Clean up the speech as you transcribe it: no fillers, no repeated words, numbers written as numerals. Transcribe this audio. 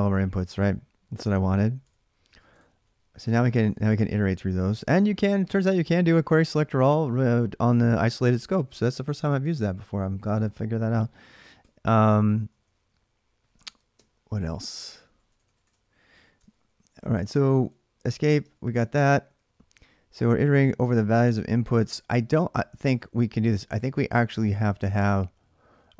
all of our inputs, right? That's what I wanted. So now we can iterate through those, and turns out you can do a query selector all on the isolated scope. So that's the first time I've used that before. I'm glad to figure that out. What else? All right, so escape, we got that. So we're iterating over the values of inputs. I don't think we can do this. I think we actually have to have